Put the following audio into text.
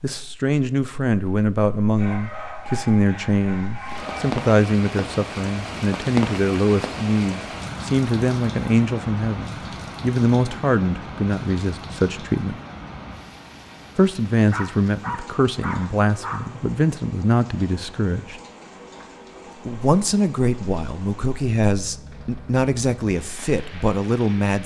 This strange new friend who went about among them, kissing their chains, sympathizing with their suffering, and attending to their lowest needs, seemed to them like an angel from heaven. Even the most hardened could not resist such treatment. First advances were met with cursing and blasphemy, but Vincent was not to be discouraged. Once in a great while, Mukoki has, not exactly a fit, but a little mad